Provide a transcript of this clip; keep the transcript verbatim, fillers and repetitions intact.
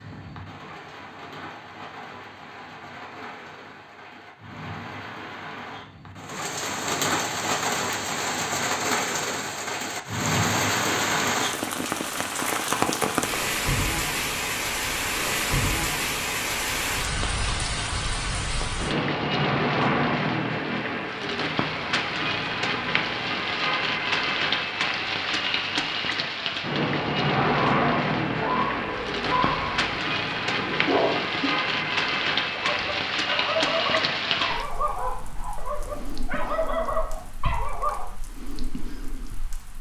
(no speech)